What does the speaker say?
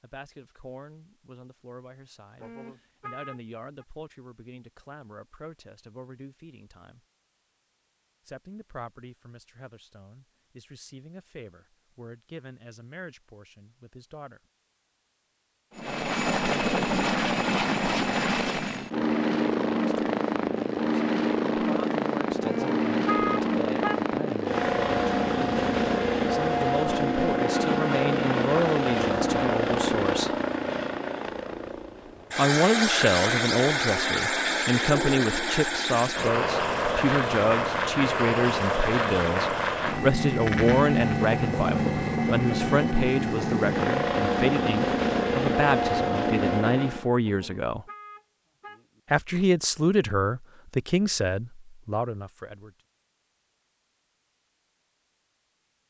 A basket of corn was on the floor by her side, and out in the yard the poultry were beginning to clamor a protest of overdue feeding time. Accepting the property from Mr. Heatherstone is receiving a favor were it given as a marriage portion with his daughter. On one of the shelves of an old dresser, in company with chipped sauce boats, pewter jugs, cheese graters, and paid bills, rested a worn and ragged Bible, on whose front page was the record, in faded ink, of a baptism dated 94 years ago. After he had saluted her, the king said, loud enough for Edward